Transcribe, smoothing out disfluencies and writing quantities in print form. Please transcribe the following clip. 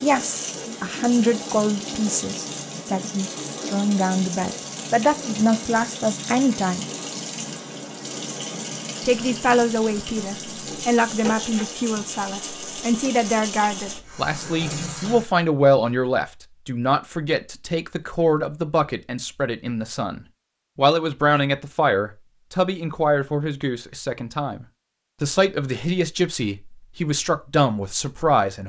Yes, 100 gold pieces, said he, throwing down the belt. But that would not last us any time. Take these fellows away, Peter, and lock them up in the fuel cellar, and see that they are guarded. Lastly, you will find a well on your left. Do not forget to take the cord of the bucket and spread it in the sun. While it was browning at the fire, Tubby inquired for his goose a second time. The sight of the hideous gypsy, he was struck dumb with surprise and